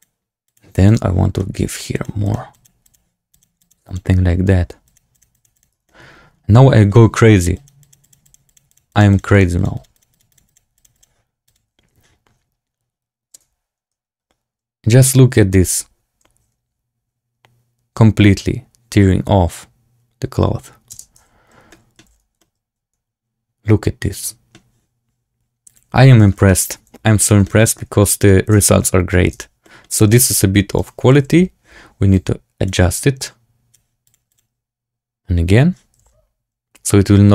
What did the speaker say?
Then I want to give here more. Something like that. Now I go crazy. I am crazy now. Just look at this. Completely tearing off the cloth. Look at this. I am impressed. I'm so impressed because the results are great. So this is a bit of quality. We need to adjust it. And again. So it will